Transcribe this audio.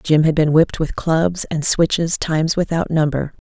Jim had been whipped with clubs and switches times without number.